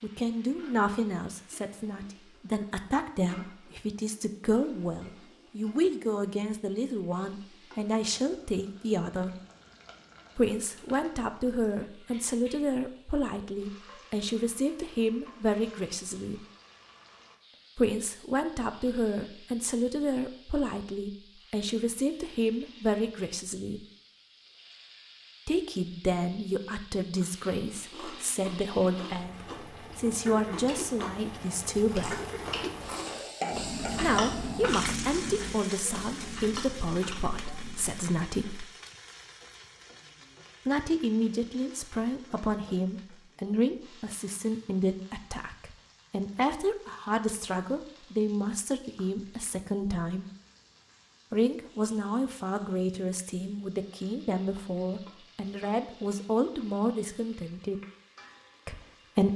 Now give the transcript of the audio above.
We can do nothing else, said Snotty. Then attack them. If it is to go well, you will go against the little one, and I shall take the other. Prince went up to her and saluted her politely, and she received him very graciously. Prince went up to her and saluted her politely, and she received him very graciously. Take it then, you utter disgrace, said the old hag, since you are just like these two brats. Now you must empty all the salt into the porridge pot, said Snotty. Snotty immediately sprang upon him, and Ring assisted in the attack, and after a hard struggle they mastered him a second time. Ring was now in far greater esteem with the king than before, and Red was all the more discontented.